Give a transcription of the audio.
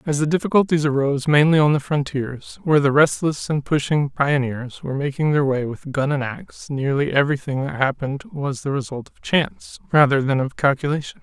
As the difficulties arose mainly on the frontiers, where the restless and pushing pioneers were making their way with gun and axe, nearly everything that happened was the result of chance, rather than of calculation.